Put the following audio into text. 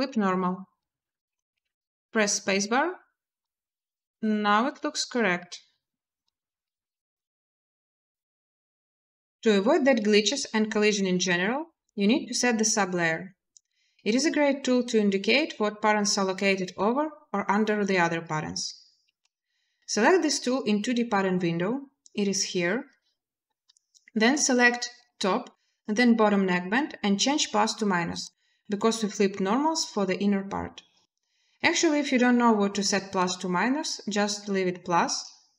Whip normal. Press spacebar. Now it looks correct. To avoid dead glitches and collision in general, you need to set the sublayer. It is a great tool to indicate what parents are located over or under the other parents. Select this tool in 2D parent window. It is here. Then select top and then bottom neckband and change path to minus, because we flipped normals for the inner part. Actually, if you don't know what to set plus to minus, just leave it plus,